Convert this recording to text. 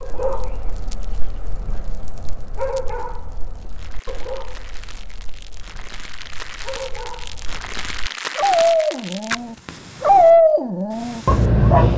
(no speech)